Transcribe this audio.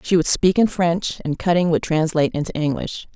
She would speak in French, and cutting would translate into English.